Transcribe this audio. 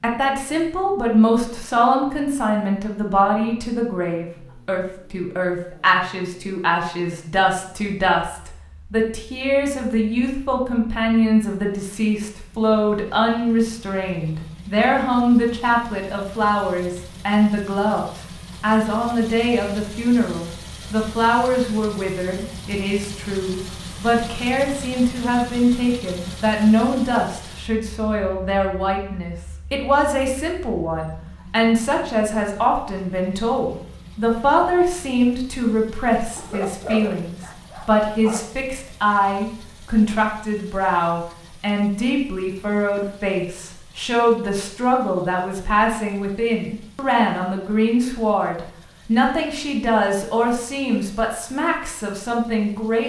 At that simple but most solemn consignment of the body to the grave, earth to earth, ashes to ashes, dust to dust, the tears of the youthful companions of the deceased flowed unrestrained. There hung the chaplet of flowers and the glove, as on the day of the funeral. The flowers were withered, it is true, but care seemed to have been taken that no dust should soil their whiteness. It was a simple one, and such as has often been told. The father seemed to repress his feelings, but his fixed eye, contracted brow, and deeply furrowed face showed the struggle that was passing within. Ran on the green sward. Nothing she does or seems but smacks of something great